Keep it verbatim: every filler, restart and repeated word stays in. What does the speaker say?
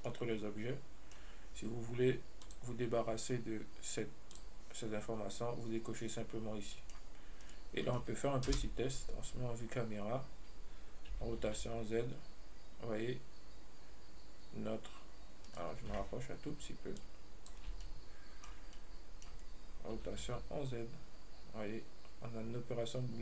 entre les objets. Si vous voulez vous débarrasser de cette, ces informations, vous décochez simplement ici. Et là, on peut faire un petit test. On se met en vue caméra, en rotation Z. Vous voyez, notre... Alors, je me rapproche un tout petit peu. Rotation en Z. Vous voyez, on a une opération de